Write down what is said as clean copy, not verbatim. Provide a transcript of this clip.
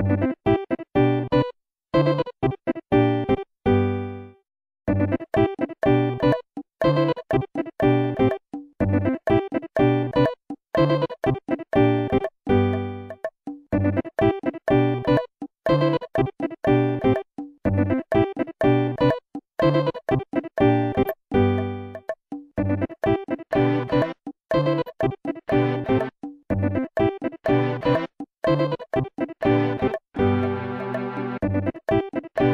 (no speech)